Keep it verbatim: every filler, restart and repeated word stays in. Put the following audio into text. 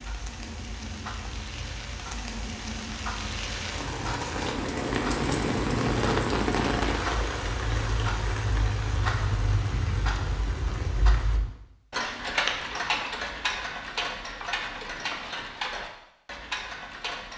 (no speech)